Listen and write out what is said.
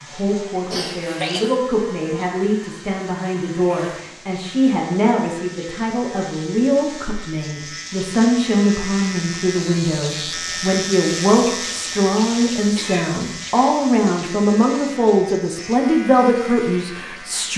whole portrait there, and the little cook maid had leave to stand behind the door, as she had now received the title of real cook maid. The sun shone upon him through the window, when he awoke strong and sound. All around, from among the folds of the splendid velvet curtains,